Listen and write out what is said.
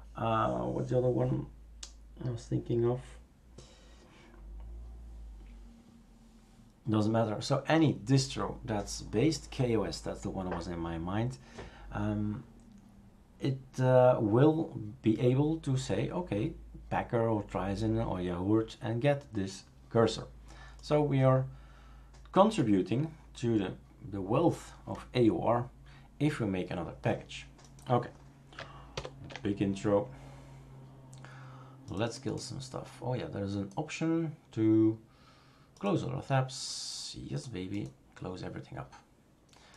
What's the other one I was thinking of? Doesn't matter. So any distro that's based KOS, that's the one that was in my mind, it will be able to say, okay, Packer or Trizen or Yaourt, and get this cursor. So we are contributing to the wealth of AOR if we make another package. Okay, big intro. Let's kill some stuff. Oh yeah, there's an option to close all the tabs. Yes, baby, close everything up.